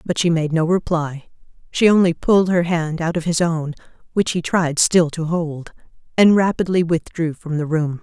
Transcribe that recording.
but she made no reply. She only pulled her hand out of his own, which he tried still to hold, and rapidly withdrew from the room.